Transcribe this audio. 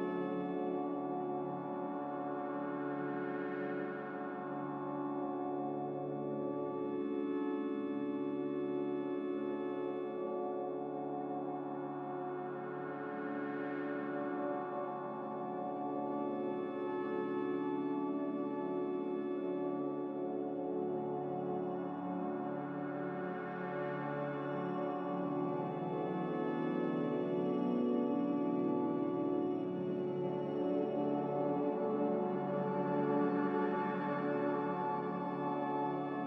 (no speech)